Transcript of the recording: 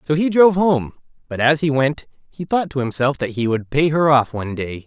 So he drove home, but as he went, he thought to himself that he would pay her off one day.